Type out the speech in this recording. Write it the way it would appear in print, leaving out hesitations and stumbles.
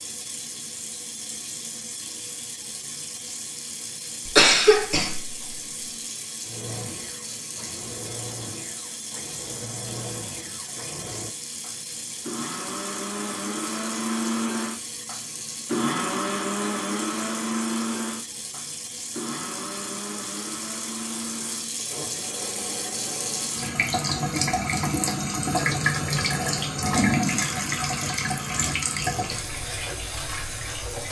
(no speech)